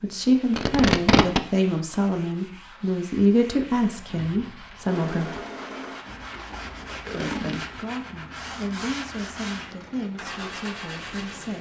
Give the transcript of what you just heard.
But she had heard the fame of Solomon, and was eager to ask him some of her wisdom. But these were some of the things which he heard him say.